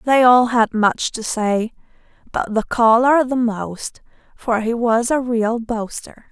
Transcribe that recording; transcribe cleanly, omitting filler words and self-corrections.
They all had much to say, but the caller the most, for he was a real boaster.